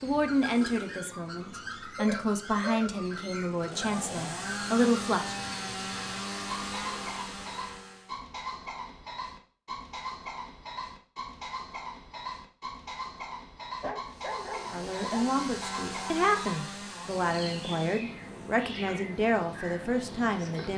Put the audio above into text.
The warden entered at this moment, and close behind him came the Lord Chancellor, a little flushed. In Lombard Street. What happened? The latter inquired, recognizing Darrell for the first time in the dim